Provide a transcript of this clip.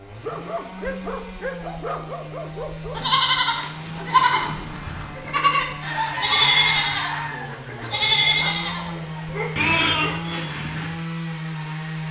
(no speech)